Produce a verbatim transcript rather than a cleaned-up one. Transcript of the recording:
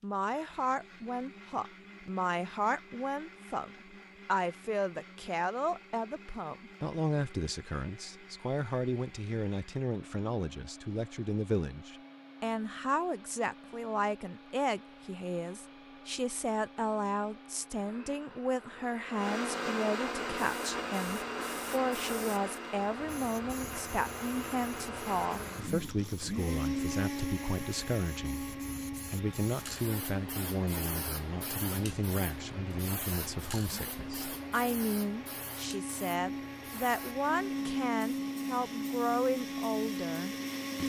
My heart went hot, my heart went thump. I filled the kettle at the pump. Not long after this occurrence, Squire Hardy went to hear an itinerant phrenologist who lectured in the village. And how exactly like an egg he is, she said aloud, standing with her hands ready to catch him, for she was every moment expecting him to fall. The first week of school life is apt to be quite discouraging, and we cannot too emphatically warn the young girl not to do anything rash under the influence of homesickness. I mean, she said, that one can't help growing older.